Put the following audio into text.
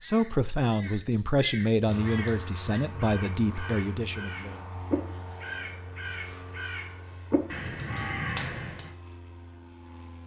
So profound was the impression made on the University Senate by the deep erudition of law.